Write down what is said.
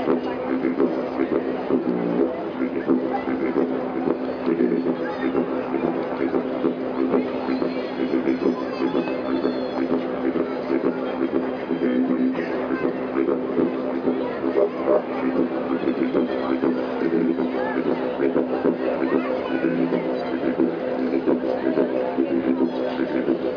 (no speech)